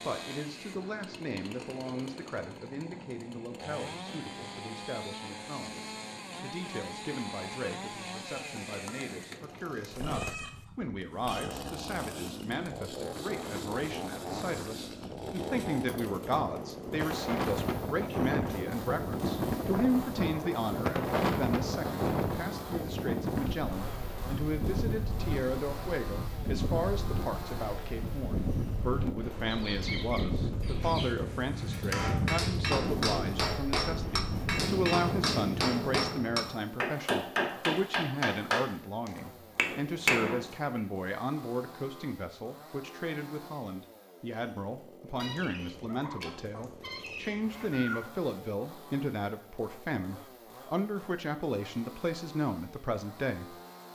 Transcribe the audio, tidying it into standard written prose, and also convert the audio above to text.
but it is to the last name that belongs the credit of indicating the locality suitable for the establishment of colonies. The details given by Drake of his reception by the natives are curious enough. When we arrived, the savages manifested great admiration at the sight of us, and thinking that we were gods, they received us with great humanity and reverence. To him pertains the honor of having been the second to pass through the Straits of Magellan, and to have visited Tierra del Fuego as far as the parts about Cape Horn. Burdened with a family as he was, the father of Francis Drake found himself obliged from necessity to allow his son to embrace the maritime profession, for which he had an ardent longing, and to serve as cabin boy on board a coasting vessel which traded with Holland. The admiral, upon hearing this lamentable tale, changed the name of Philippeville into that of Port Famine, under which appellation the place is known at the present day.